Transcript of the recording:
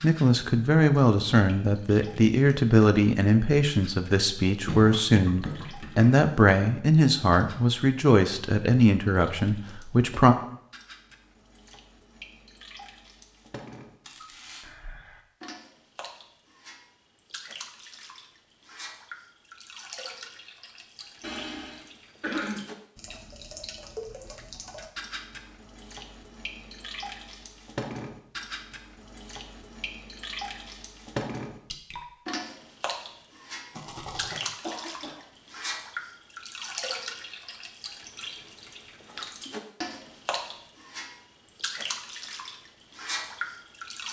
Nicholas could very well discern that the irritability and impatience of this speech were assumed, and that Bray, in his heart, was rejoiced at any interruption which promised.